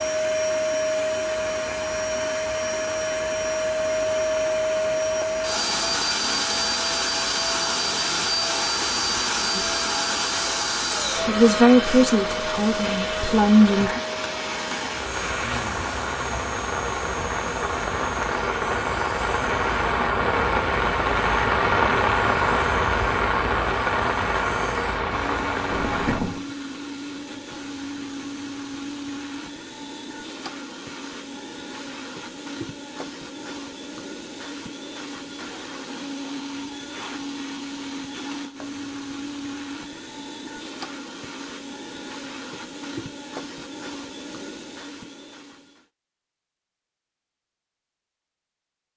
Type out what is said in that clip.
It was very pretty to hold him, plunge and